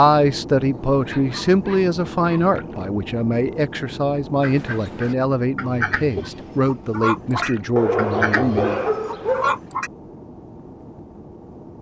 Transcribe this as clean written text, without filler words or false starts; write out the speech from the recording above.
I study poetry simply as a fine art by which I may exercise my intellect and elevate my taste, wrote the late Mr. George Malone.